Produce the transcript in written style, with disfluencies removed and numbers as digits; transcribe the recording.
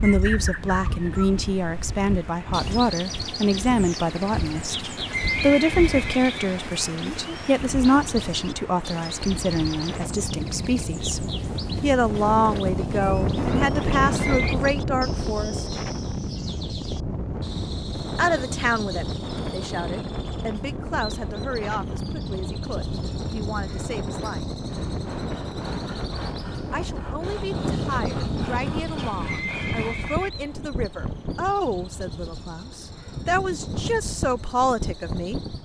when the leaves of black and green tea are expanded by hot water and examined by the botanist. Though a difference of character is perceived, yet this is not sufficient to authorize considering them as distinct species. He had a long way to go and had to pass through a great dark forest. "Out of the town with it," they shouted, and Big Klaus had to hurry off as quickly as he could if he wanted to save his life. "I shall only be tired dragging it along. I will throw it into the river." "Oh," said Little Klaus, "that was just so politic of me.